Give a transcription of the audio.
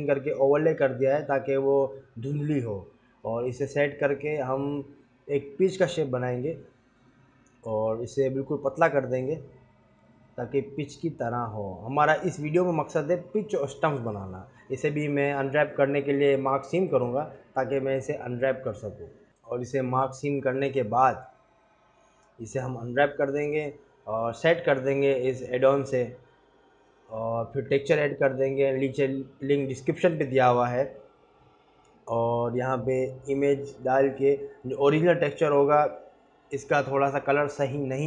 करके ओवरले कर दिया है ताकि वो धुंधली हो। और इसे सेट करके हम एक पिच का शेप बनाएंगे और इसे बिल्कुल पतला कर देंगे ताकि पिच की तरह हो। हमारा इस वीडियो में मकसद है पिच और स्टम्प्स बनाना। इसे भी मैं अनरैप करने के लिए मार्क सीम करूँगा ताकि मैं इसे अनरैप कर सकूँ। और इसे मार्क सीम करने के बाद इसे हम अनरैप कर देंगे और सेट कर देंगे इस एड ऑन से। और फिर टेक्सचर ऐड कर देंगे, नीचे लिंक डिस्क्रिप्शन पे दिया हुआ है। और यहाँ पे इमेज डाल के जो ओरिजिनल टेक्सचर होगा इसका थोड़ा सा कलर सही नहीं